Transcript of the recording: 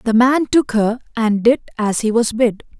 The man took her and did as he was bid.